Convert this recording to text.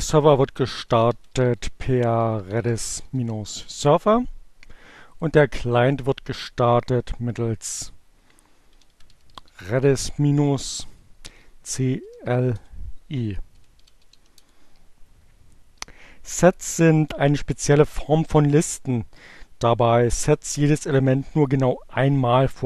Server wird gestartet per Redis-Server und der Client wird gestartet mittels Redis-CLI. Sets sind eine spezielle Form von Listen, da bei Sets jedes Element nur genau einmal vorkommt.